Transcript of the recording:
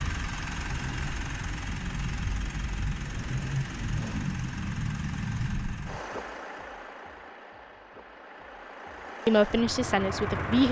Finish this sentence with a vehicle